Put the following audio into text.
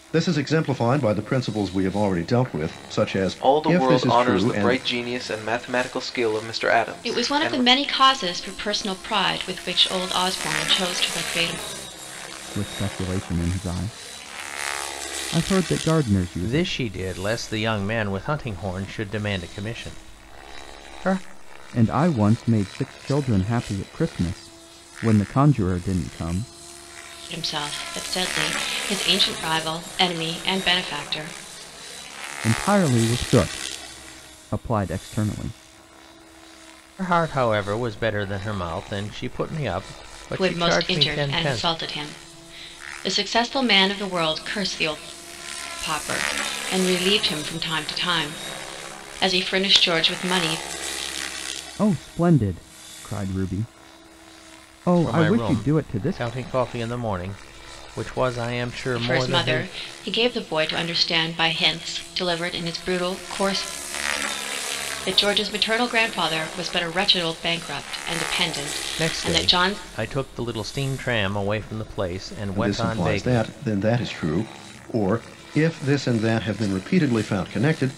This is exemplified by the principles we have already dealt with, such as, all the world honors the bright genius and mathematical skill of Mr. Adams. It was one of the many causes for personal pride with which old Osborne chose to recreate him. With speculation in his eye. I've heard that gardeners use this she did, lest the young man with hunting horns should demand a commission. And I once made 6 children happy at Christmas, when the conjurer didn't come. Himself, but Sedley, his ancient rival, enemy, and benefactor. Entirely withstood. Applied externally. Her heart, however, was better than her mouth, and she put me up, but who had most injured and insulted him. The successful man of the world cursed the old pauper, and relieved him from time to time, as he furnished George with money. Oh, splendid, cried Ruby. Oh, I wish you'd do it to this. Counting coffee in the morning, which was, I am sure, more than his mother. He gave the boy to understand by hints, delivered in his brutal, coarse, that George's maternal grandfather was but a wretched old bankrupt and dependent. Next day, I took the little steam tram away from the place and went on begging. If this implies that, then that is true. Or, if this and that have been repeatedly found connected,